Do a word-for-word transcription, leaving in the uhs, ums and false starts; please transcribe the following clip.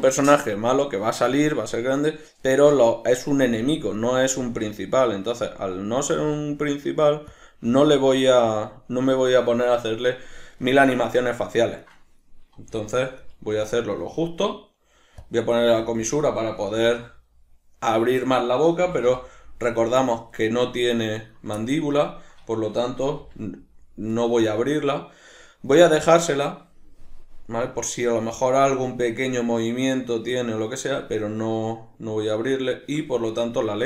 personaje malo que va a salir, va a ser grande, pero lo, es un enemigo, no es un principal. Entonces, al no ser un principal, no le voy a, no me voy a poner a hacerle mil animaciones faciales. Entonces, voy a hacerlo lo justo. Voy a poner la comisura para poder abrir más la boca, pero recordamos que no tiene mandíbula, por lo tanto, no voy a abrirla. Voy a dejársela, ¿vale? Por si a lo mejor algún pequeño movimiento tiene o lo que sea, pero no, no voy a abrirle y por lo tanto la lengua